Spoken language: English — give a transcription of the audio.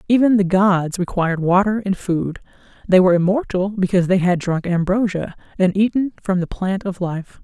Even the gods required water and food. They were immortal because they had drunk ambrosia and eaten from the plant of life.